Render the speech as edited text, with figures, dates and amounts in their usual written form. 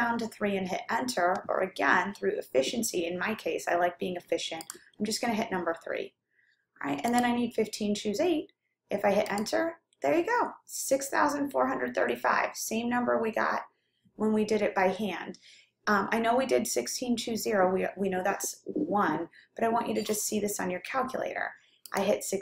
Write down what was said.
down to 3 and hit enter, or again, through efficiency, in my case, I like being efficient, I'm just going to hit number 3. All right, and then I need 15, choose 8. If I hit enter, there you go, 6,435, same number we got when we did it by hand. I know we did 16, choose 0, we know that's 1, but I want you to just see this on your calculator. I hit